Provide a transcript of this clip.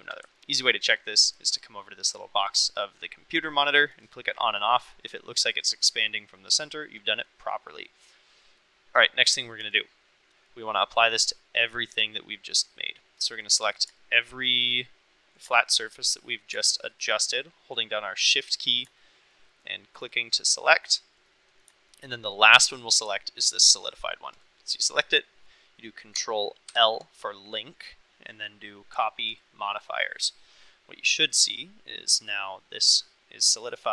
another. Easy way to check this is to come over to this little box of the computer monitor and click it on and off. If it looks like it's expanding from the center, you've done it properly. All right, next thing we're going to do. We want to apply this to everything that we've just made. So we're going to select every flat surface that we've just adjusted, holding down our Shift key and clicking to select. And then the last one we'll select is this solidified one. So you select it, you do Control L for link, and then do copy modifiers. What you should see is now this is solidified.